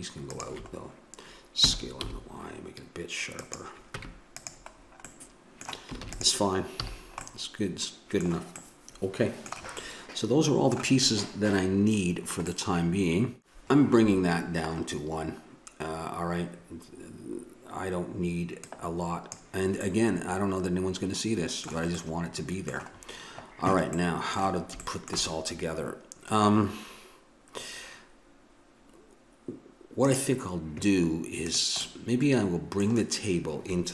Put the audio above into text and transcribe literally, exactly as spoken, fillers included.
These can go out though. Scaling the Y, make it a bit sharper. It's fine. It's good. It's good enough. Okay. So those are all the pieces that I need for the time being. I'm bringing that down to one. Uh, all right. I don't need a lot. And again, I don't know that anyone's going to see this, but I just want it to be there. All right. Now, how to put this all together. Um, what I think I'll do is maybe I will bring the table into